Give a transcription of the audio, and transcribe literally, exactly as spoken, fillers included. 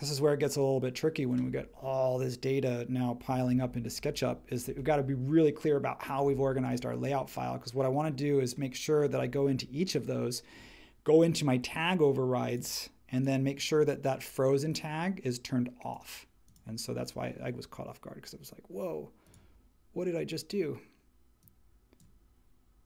this is where it gets a little bit tricky when we get all this data now piling up into SketchUp, is that we've got to be really clear about how we've organized our layout file. Because what I want to do is make sure that I go into each of those, go into my tag overrides, and then make sure that that frozen tag is turned off. And so that's why I was caught off guard, because it was like, whoa, what did I just do?